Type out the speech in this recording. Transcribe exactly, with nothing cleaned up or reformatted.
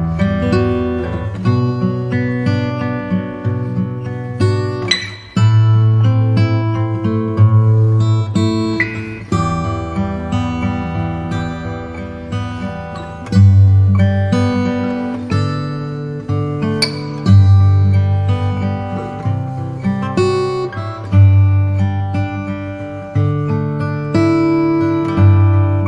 (no speech)